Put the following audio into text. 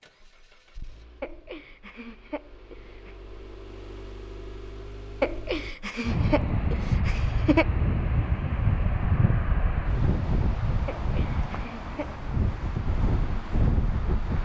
(no speech)